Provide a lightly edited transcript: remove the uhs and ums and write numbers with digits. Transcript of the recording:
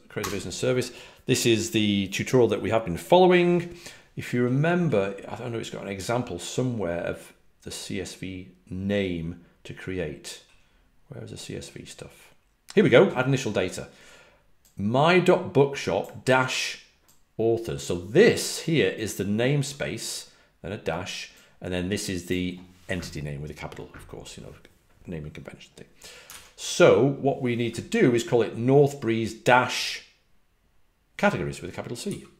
create a business service. This is the tutorial that we have been following. If you remember, I don't know, it's got an example somewhere of the CSV name to create. Where is the CSV stuff? Here we go, add initial data. my.bookshop-authors. So this here is the namespace, then a dash, and then this is the entity name with a capital, of course, you know, naming convention thing. So what we need to do is call it North Breeze dash categories with a capital C.